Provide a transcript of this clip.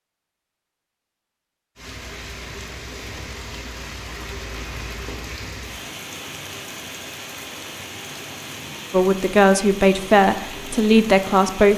With the girls who bade fair to lead their class both